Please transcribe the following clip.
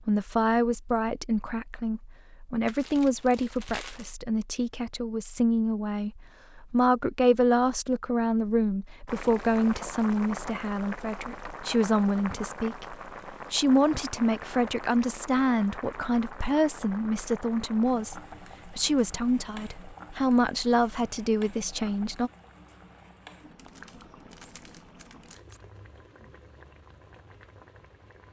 When the fire was bright and crackling, when everything was ready for breakfast and the tea kettle was singing away, Margaret gave a last look around the room before going to summon Mr. Hale and Frederick. She was unwilling to speak. She wanted to make Frederick understand what kind of person Mr. Thornton was, but she was tongue-tied. How much love had to do with this change, not